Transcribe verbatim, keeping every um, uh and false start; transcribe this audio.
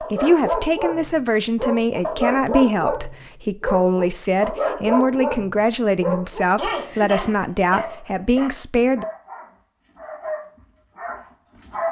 "If you have taken this aversion to me, it cannot be helped," he coldly said, inwardly congratulating himself, let us not doubt, at being spared